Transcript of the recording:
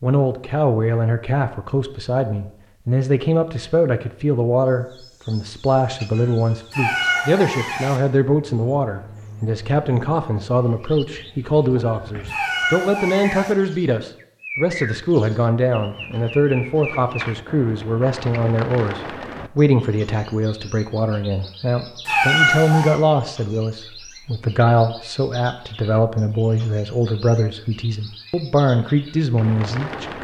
One old cow whale and her calf were close beside me, and as they came up to spout, I could feel the water from the splash of the little one's flute. The other ships now had their boats in the water, and as Captain Coffin saw them approach, he called to his officers, "Don't let the Nantucketers beat us." The rest of the school had gone down, and the 3rd and 4th officers' crews were resting on their oars, waiting for the attacked whales to break water again. "Now, don't you tell them we got lost," said Willis, with the guile so apt to develop in a boy who has older brothers who tease him. Old barn creaked dismally as each